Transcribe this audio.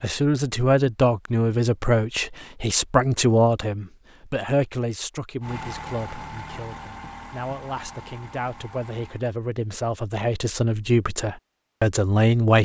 As soon as the two-headed dog knew of his approach, he sprang toward him, but Hercules struck him with his club and killed him. Now at last the king doubted whether he could ever rid himself of the hated son of Jupiter, and laying waste